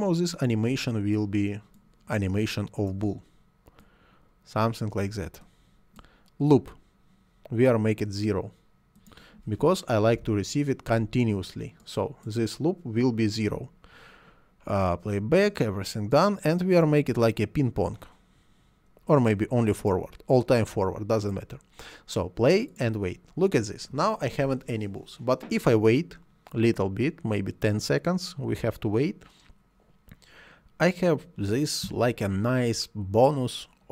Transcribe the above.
this animation will be animation of bool. Something like that. Loop. We are make it 0. Because I like to receive it continuously. So this loop will be 0. Play back, everything done, and we are make it like a ping pong. Or maybe only forward. All time forward, doesn't matter. So play and wait. Look at this. Now I haven't any bools. But if I wait a little bit, maybe 10 seconds, we have to wait, I have this like a nice bonus